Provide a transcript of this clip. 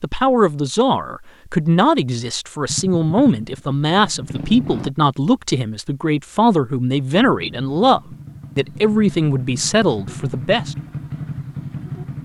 The power of the Tsar could not exist for a single moment if the mass of the people did not look to him as the great father whom they venerate and love, that everything would be settled for the best.